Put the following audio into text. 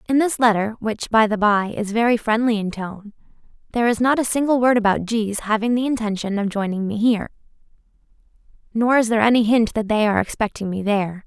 In this letter, which, by the by, is very friendly in tone, there is not a single word about G's having the intention of joining me here. Nor is there any hint that they are expecting me there.